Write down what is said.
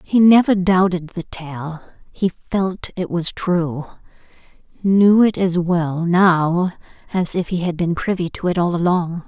He never doubted the tale. He felt it was true. Knew it as well now as if he had been privy to it all along.